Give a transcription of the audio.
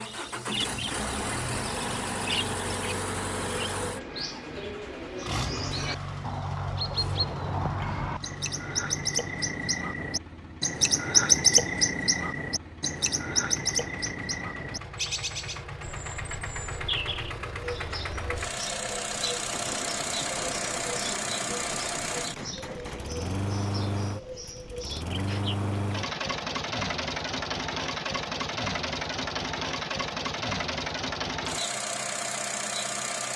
(no speech)